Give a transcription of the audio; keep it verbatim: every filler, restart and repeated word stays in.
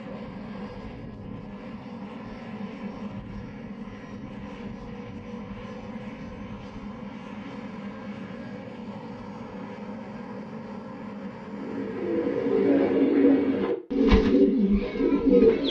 (no speech)